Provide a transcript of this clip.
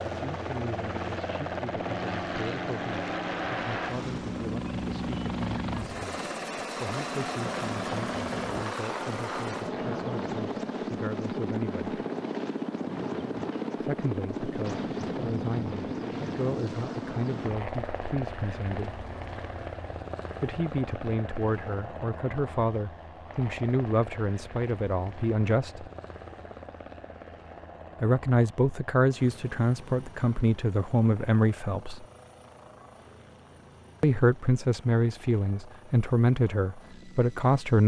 regardless of anybody. Secondly, because, as I know, that girl is not the kind of girl he's concerned with. Could he be to blame toward her, or could her father, whom she knew loved her in spite of it all, be unjust? I recognized both the cars used to transport the company to the home of Emery Phelps. He hurt Princess Mary's feelings and tormented her, but it cost her